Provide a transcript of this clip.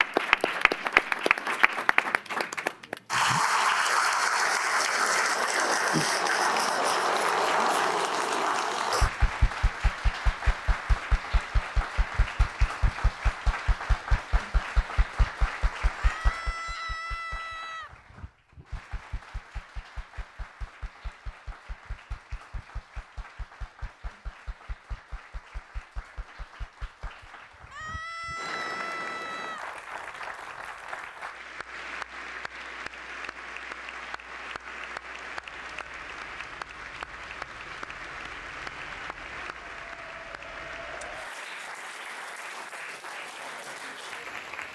(no speech)